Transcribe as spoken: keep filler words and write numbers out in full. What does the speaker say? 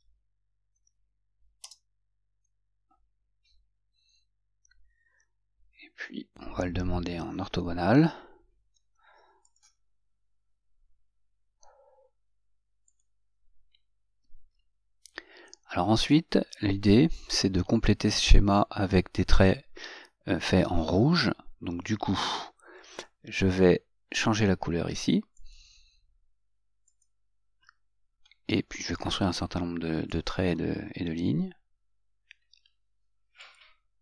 Et puis on va le demander en orthogonal. Alors ensuite, l'idée c'est de compléter ce schéma avec des traits euh, faits en rouge. Donc du coup, je vais changer la couleur ici. Et puis je vais construire un certain nombre de, de traits et de, et de lignes.